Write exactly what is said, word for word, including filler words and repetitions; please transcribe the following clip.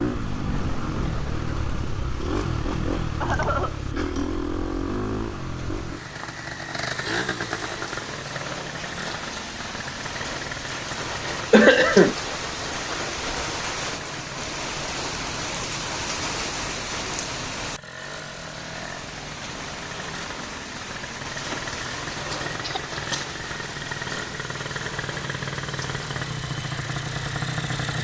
(no speech)